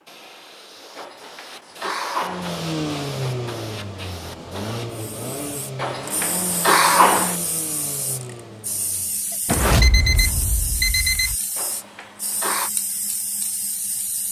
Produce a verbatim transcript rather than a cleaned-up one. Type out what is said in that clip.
(no speech)